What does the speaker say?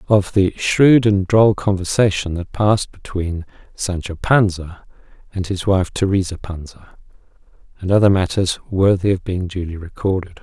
of the shrewd and droll conversation that passed between Sancho Panza and his wife Teresa Panza, and other matters worthy of being duly recorded.